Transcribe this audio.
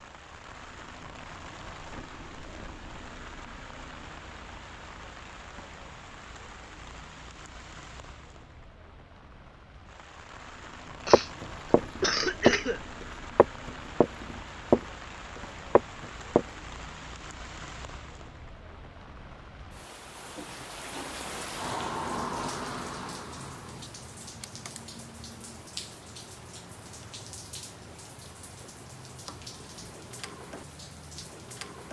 (no speech)